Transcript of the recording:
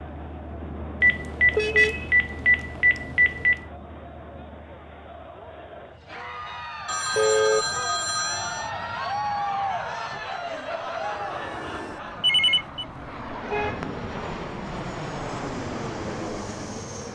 (no speech)